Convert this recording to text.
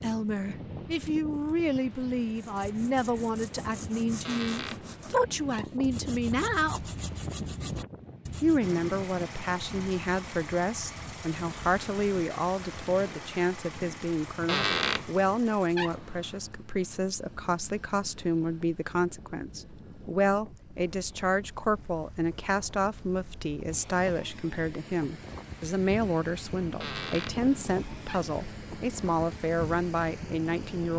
Elmer, if you really believe I never wanted to act mean to you, don't you act mean to me now. You remember what a passion he had for dress, and how heartily we all deplored the chance of his being Colonel, well knowing what precious caprices of costly costume would be the consequence. Well, a discharged corporal in a cast-off mufti is stylish compared to him. It is a mail-order swindle, a 10-cent puzzle, a small affair run by a 19-year-old